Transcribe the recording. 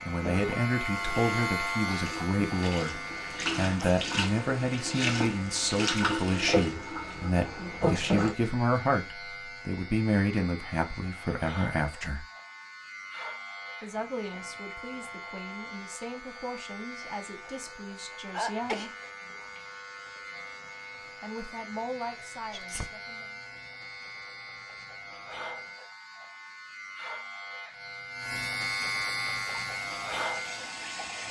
And when they had entered, he told her that he was a great lord, and that never had he seen a maiden so beautiful as she, and that if she would give him her heart, they would be married and live happily forever after. His ugliness would please the queen in the same proportions as it displeased Josiana, and with that mole-like silence that